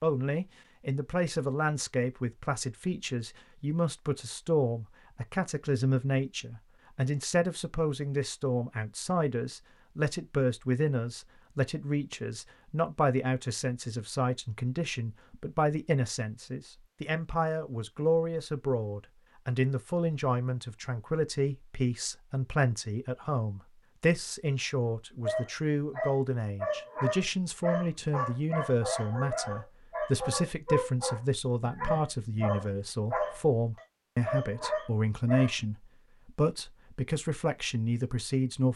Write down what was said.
only, in the place of a landscape with placid features, you must put a storm, a cataclysm of nature, and instead of supposing this storm outside us, let it burst within us, let it reach us, not by the outer senses of sight and condition, but by the inner senses. The empire was glorious abroad, and in the full enjoyment of tranquillity, peace, and plenty at home. This, in short, was the true golden age. Logicians formerly termed the universal matter, the specific difference of this or that part of the universal, form, habit, or inclination. But, because reflection neither precedes nor